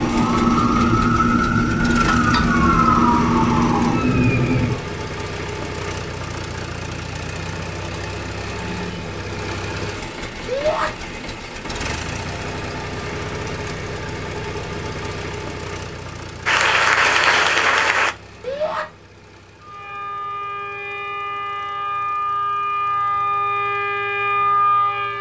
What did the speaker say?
(no speech)